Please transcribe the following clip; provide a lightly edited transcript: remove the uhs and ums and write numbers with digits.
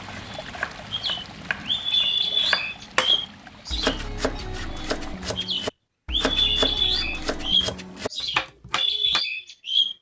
(no speech)